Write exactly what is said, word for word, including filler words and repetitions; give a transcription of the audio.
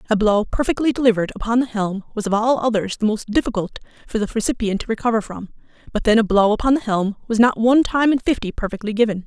A blow perfectly delivered upon the helm was of all others the most difficult for the recipient to recover from, but then a blow upon the helm was not one time in fifty perfectly given.